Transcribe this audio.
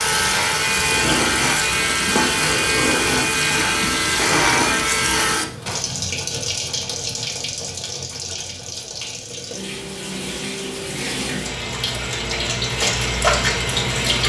(no speech)